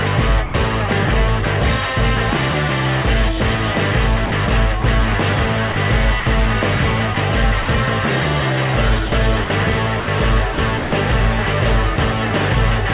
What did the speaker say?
(no speech)